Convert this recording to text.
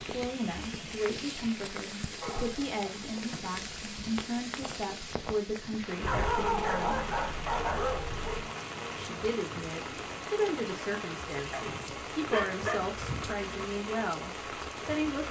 Selena, greatly comforted, put the eggs in his sack and turned her steps toward the country of King Harald. She did admit that under the circumstances he bore himself surprisingly well. Then he looked